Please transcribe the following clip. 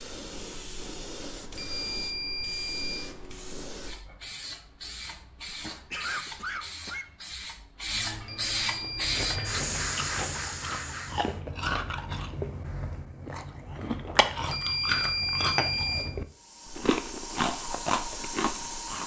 (no speech)